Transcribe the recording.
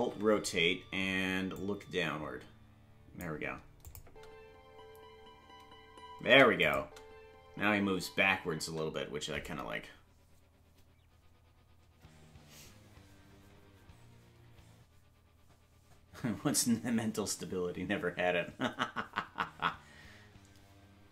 rotate, and look downward. There we go. There we go. Now he moves backwards a little bit, which I kind of like. What's the mental stability? Never had it.